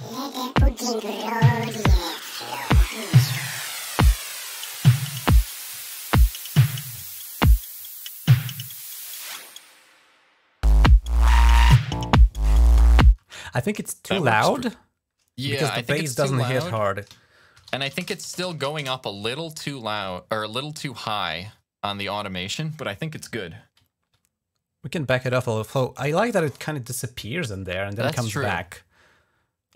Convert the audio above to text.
I think it's too loud. Yeah, because the bass doesn't hit hard. And I think it's still going up a little too loud or a little too high on the automation, but I think it's good. We can back it up a little. I like that it kind of disappears in there and then comes back.